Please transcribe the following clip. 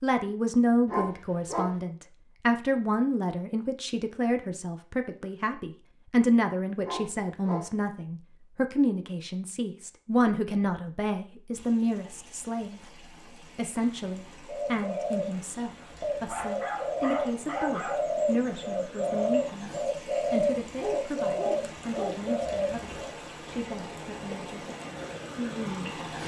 Letty was no good correspondent. After one letter in which she declared herself perfectly happy, and another in which she said almost nothing, her communication ceased. One who cannot obey is the merest slave, essentially, and in himself, a slave. In the case of both, nourishment was the main thing, and to the fit provider and the administrator of it, she begged her to measure.